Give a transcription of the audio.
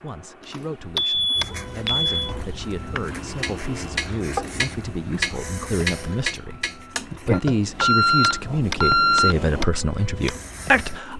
Once, she wrote to Lucian, advising that she had heard several pieces of news likely to be useful in clearing up the mystery. But these she refused to communicate, save at a personal interview.